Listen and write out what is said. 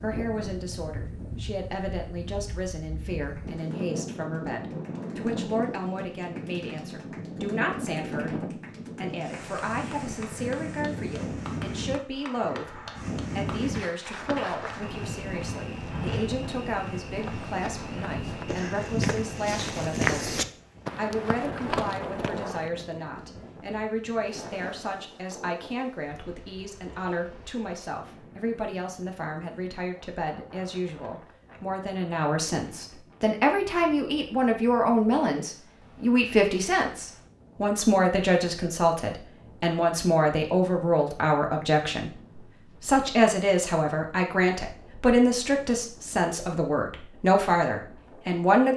Her hair was in disorder. She had evidently just risen in fear and in haste from her bed, to which Lord Elmwood again made answer, "Do not, Sandford," and added, "For I have a sincere regard for you, and should be loath at these years to quarrel with you seriously." The agent took out his big clasp knife and recklessly slashed one of the notes. "I would rather comply with her desires than not, and I rejoice they are such as I can grant with ease and honor to myself." Everybody else in the farm had retired to bed, as usual, more than an hour since. "Then every time you eat one of your own melons, you eat 50 cents. Once more the judges consulted, and once more they overruled our objection. "Such as it is, however, I grant it, but in the strictest sense of the word, no farther, and one